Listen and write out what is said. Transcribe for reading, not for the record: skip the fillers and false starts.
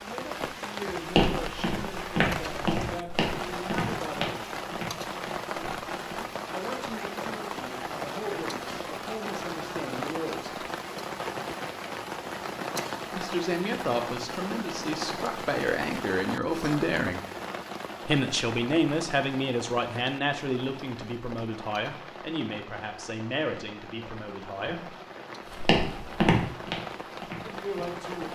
Mr. Zamyotov was tremendously struck by your anger and your open daring. Him that shall be nameless, having me at his right hand, naturally looking to be promoted higher, and you may perhaps say meriting to be promoted higher.